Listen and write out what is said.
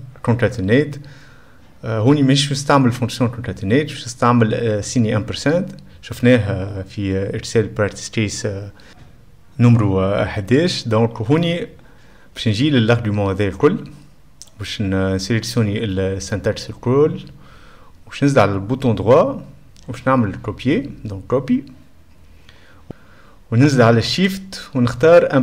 concatenate هوني مش بستعمل فونكسيون concatenate مش بستعمل سيني 1% شفناها في Excel practice case نمرو 11 دونك هوني باش نجي للارغيومون هذا الكل باش نسيليكسيوني السنتكس الكل باش نزيد على البوطون دروا باش نعمل كوبيي دونك كوبي وننزل على الشيفت ونختار